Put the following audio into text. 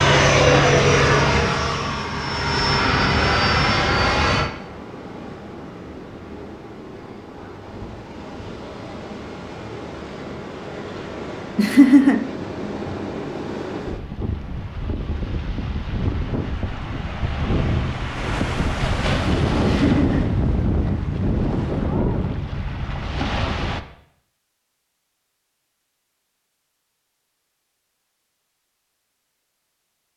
(no speech)